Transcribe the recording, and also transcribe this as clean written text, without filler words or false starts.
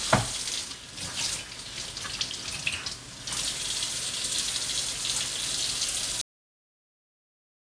(no speech)